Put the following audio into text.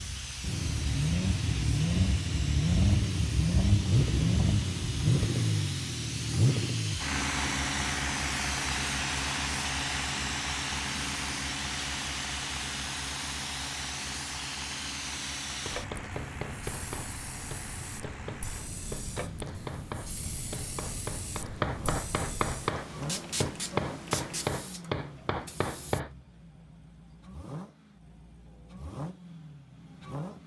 (no speech)